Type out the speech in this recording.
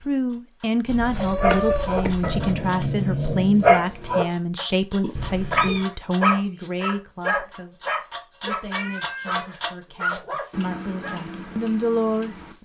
True, Anne could not help a little pang when she contrasted her plain black tam and shapeless, tight-sleeved, homemade grey cloth coat with Diana's jaunty fur cap and smart little jacket. Dolores.